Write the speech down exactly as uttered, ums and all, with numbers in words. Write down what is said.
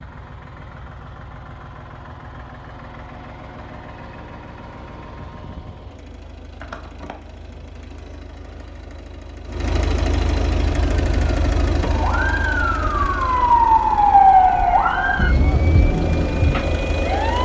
(no speech)